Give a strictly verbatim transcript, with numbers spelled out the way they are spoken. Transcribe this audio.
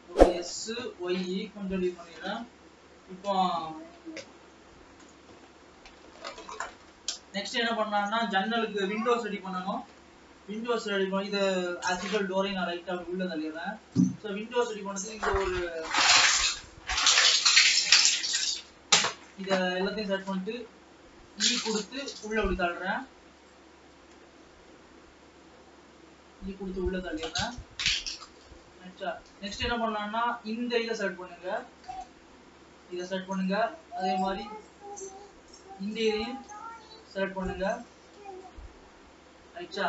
s y கண்டுபிடி பண்ணிடலாம். இப்போ நெக்ஸ்ட் என்ன பண்ணலாம்னா ஜன்னலுக்கு விண்டோஸ் ரெடி பண்ணனும். விண்டோஸ் ரெடி பண்ணி இது ஆசிகல் டோரை நான் ரைட்டா உள்ள தள்ளிறேன். சோ விண்டோஸ் ரெடி பண்ணதுக்கு இங்க ஒரு இத எல்லாத்தையும் செட் பண்ணிட்டு ஈ கொடுத்து உள்ள அப்படி தள்ளுறேன். ஈ கொடுத்து உள்ள தள்ளிறேன். நெக்ஸ்ட் நெக்ஸ்ட் என்ன பண்ணலாம்னா இந்த இத செட் பண்ணுங்க. இத செட் பண்ணுங்க. அதே மாதிரி இந்த இதையும் செலக்ட் பண்ணுங்க. ரைட்டா